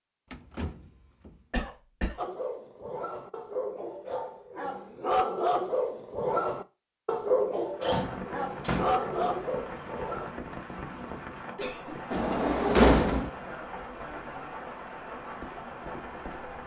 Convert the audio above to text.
(no speech)